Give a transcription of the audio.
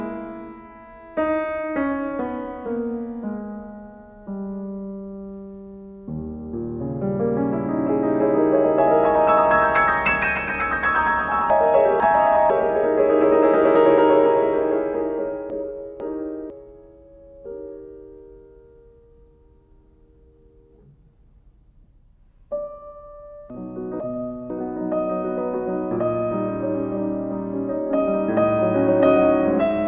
(no speech)